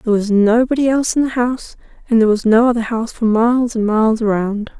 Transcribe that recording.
There was nobody else in the house, and there was no other house for miles and miles around.